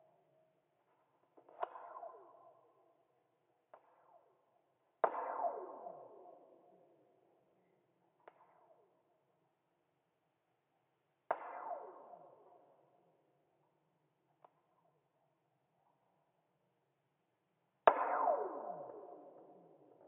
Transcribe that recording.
(no speech)